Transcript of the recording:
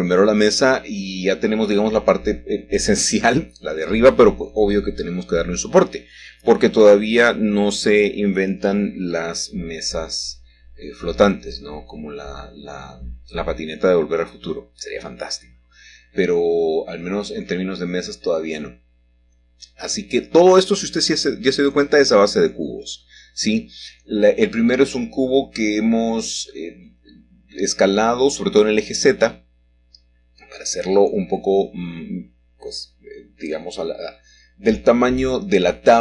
primero a la mesa y ya tenemos, digamos, la parte esencial, la de arriba, pero pues, obvio que tenemos que darle un soporte, porque todavía no se inventan las mesas flotantes, ¿no? Como la patineta de Volver al Futuro. Sería fantástico, pero al menos en términos de mesas todavía no. Así que todo esto, si usted ya se dio cuenta, es a base de cubos, ¿sí? El primero es un cubo que hemos escalado, sobre todo en el eje Z, para hacerlo un poco, pues, digamos, del tamaño de la tabla